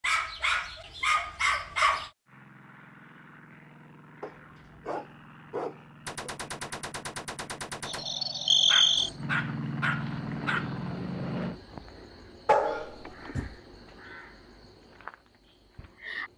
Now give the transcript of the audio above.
(no speech)